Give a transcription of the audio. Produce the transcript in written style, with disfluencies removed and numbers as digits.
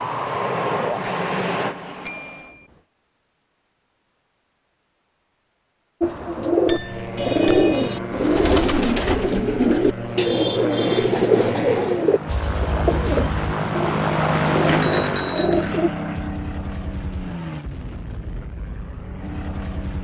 (no speech)